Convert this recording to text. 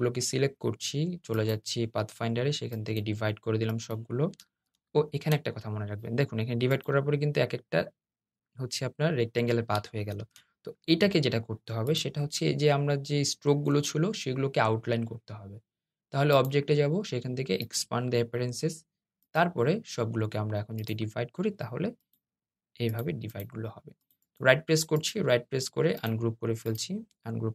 সবগুলোকে সিলেক্ট করছি, চলে যাচ্ছি পাথফাইন্ডারে, সেখান থেকে ডিভাইড করে দিলাম সবগুলো। ও এখানে একটা কথা মনে রাখবেন, দেখুন এখানে ডিভাইড করার পরে কিন্তু এক একটা হচ্ছে আপনার রেক্ট্যাঙ্গেলের পাথ হয়ে গেল। তো এটাকে যেটা করতে হবে সেটা হচ্ছে যে আমরা যে স্ট্রোকগুলো ছিল সেগুলোকে আউটলাইন করতে হবে। তাহলে অবজেক্টে যাব, সেখান থেকে এক্সপান্ড দ্য অ্যাপিয়ারেন্সেস, তারপরে সবগুলোকে আমরা এখন যদি ডিভাইড করি তাহলে এইভাবে ডিভাইডগুলো হবে। রাইট প্রেস করছি, রাইট প্রেস করে আনগ্রুপ করে ফেলছি। আনগ্রুপ